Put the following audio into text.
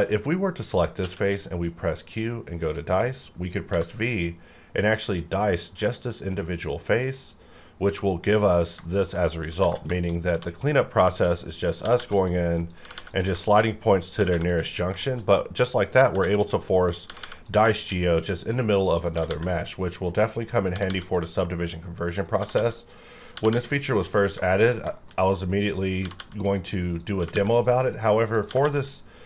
If we were to select this face and we press Q and go to dice, we could press V and actually dice just this individual face, which will give us this as a result, meaning that the cleanup process is just us going in and just sliding points to their nearest junction. But just like that, we're able to force dice geo just in the middle of another mesh, which will definitely come in handy for the subdivision conversion process. When this feature was first added, I was immediately going to do a demo about it. However, for this